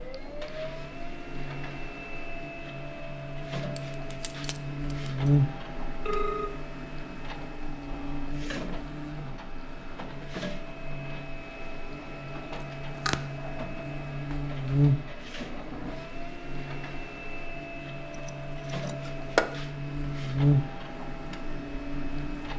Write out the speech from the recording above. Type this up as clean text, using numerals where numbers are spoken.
(no speech)